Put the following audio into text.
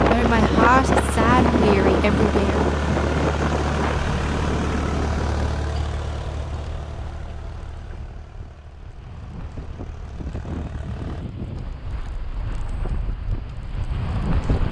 though my heart is sad and weary everywhere.